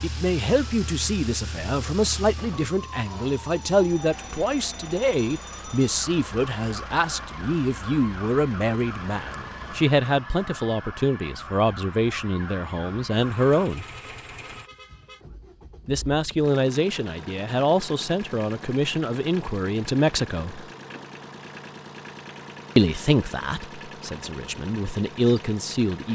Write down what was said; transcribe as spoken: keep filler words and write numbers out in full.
It may help you to see this affair from a slightly different angle if I tell you that twice today Miss Seaford has asked me if you were a married man. She had had plentiful opportunities for observation in their homes and her own. This masculinization idea had also sent her on a commission of inquiry into Mexico. "You really think that?" said Sir Richmond, with an ill-concealed